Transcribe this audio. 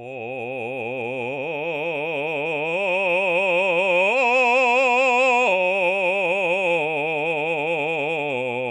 (no speech)